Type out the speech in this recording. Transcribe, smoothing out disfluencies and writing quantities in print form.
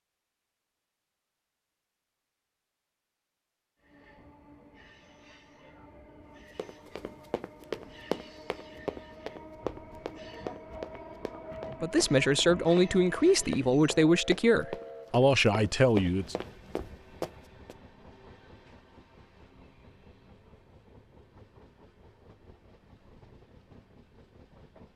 But this measure served only to increase the evil which they wished to cure. Alyosha, I tell you, it's...